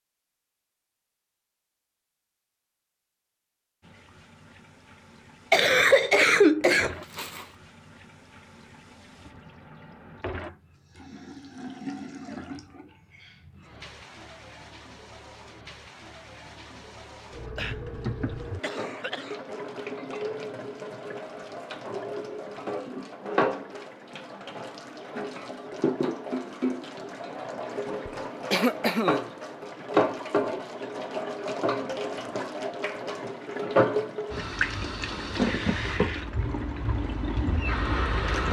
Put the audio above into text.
(no speech)